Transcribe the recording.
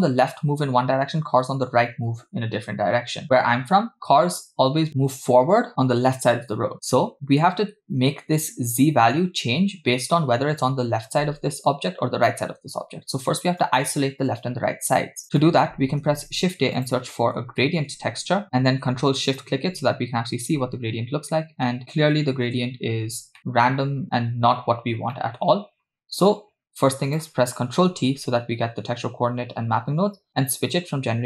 The left move in one direction, cars on the right move in a different direction. Where I'm from, cars always move forward on the left side of the road. So we have to make this z value change based on whether it's on the left side of this object or the right side of this object. So first we have to isolate the left and the right sides. To do that, we can press Shift A and search for a gradient texture, and then Control Shift click it so that we can actually see what the gradient looks like. And clearly the gradient is random and not what we want at all. So first thing is press Ctrl T so that we get the texture coordinate and mapping nodes and switch it from generate